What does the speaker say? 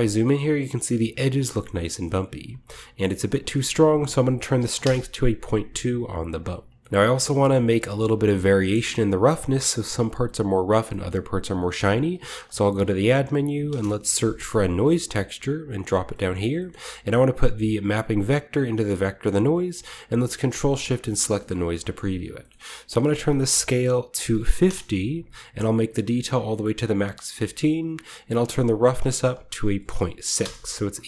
If I zoom in here, you can see the edges look nice and bumpy, and it's a bit too strong, so I'm going to turn the strength to a 0.2 on the bump. Now I also want to make a little bit of variation in the roughness, so some parts are more rough and other parts are more shiny. So I'll go to the add menu and let's search for a noise texture and drop it down here. And I want to put the mapping vector into the vector of the noise, and let's Control Shift and select the noise to preview it. So I'm going to turn the scale to 50, and I'll make the detail all the way to the max 15, and I'll turn the roughness up to a 0.6, so it's